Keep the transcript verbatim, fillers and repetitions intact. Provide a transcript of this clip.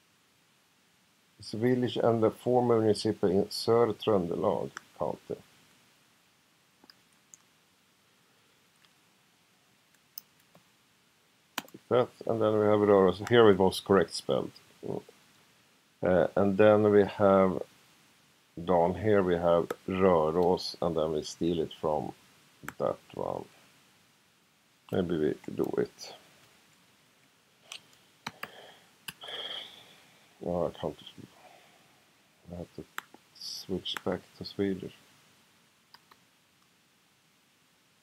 This village and the former municipality in Sør-Trøndelag County. Like that, and then we have Røros. Here it was correct spelled. Uh, and then we have down here we have Røros, and then we steal it from that one. Maybe we do it. Oh, I can't. I have to switch back to Swedish.